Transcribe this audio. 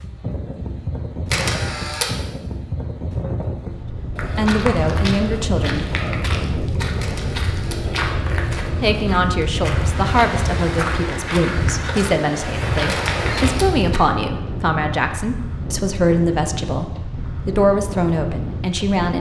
and the widow and younger children, taking onto your shoulders the harvest of our good people's blooms, he said meditatively, is blooming upon you, Comrade Jackson. This was heard in the vestibule. The door was thrown open, and she ran